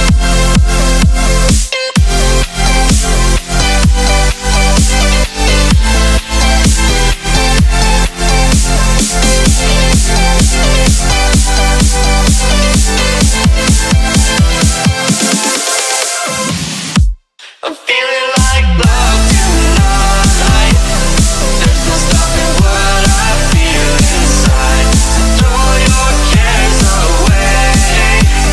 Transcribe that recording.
(no speech)